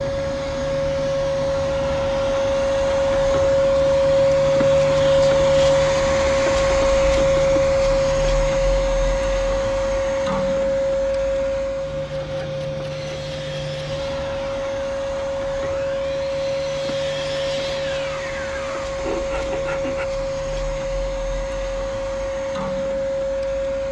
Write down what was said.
(no speech)